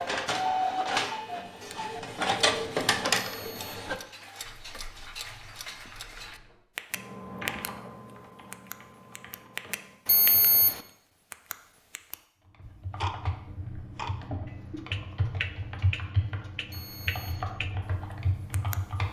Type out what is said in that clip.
(no speech)